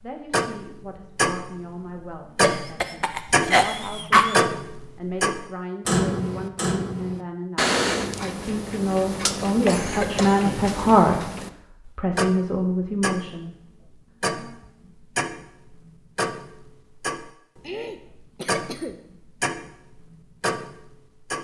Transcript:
There you see what has brought me all my wealth, out the world, and made it grind to only one thing and then another. I seem to know only a such man as has heart, pressing his own with emotion.